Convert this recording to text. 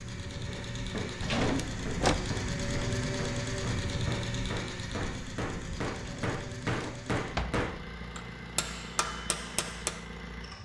(no speech)